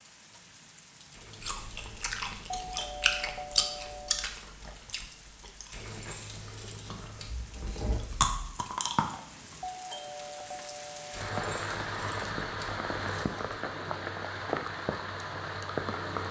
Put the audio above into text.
(no speech)